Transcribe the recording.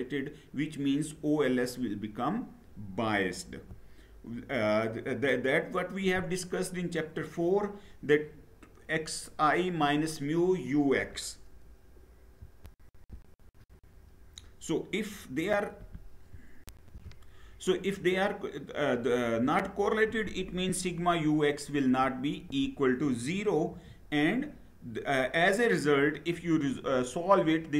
which means OLS will become biased. That what we have discussed in chapter 4, that xi minus mu ux. So if they are not correlated, it means sigma ux will not be equal to 0, and as a result, if you solve it,